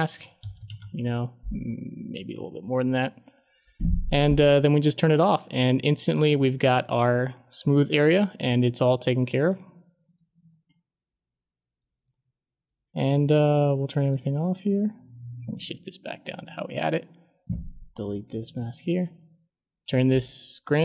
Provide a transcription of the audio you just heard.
ask, you know, maybe a little bit more than that. And then we just turn it off, and instantly we've got our smooth area and it's all taken care of. And we'll turn everything off here. Let me shift this back down to how we had it. Delete this mask here. Turn this screen